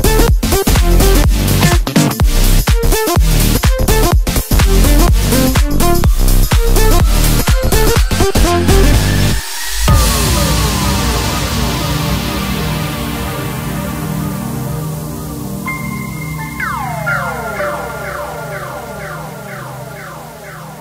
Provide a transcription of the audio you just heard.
(no speech)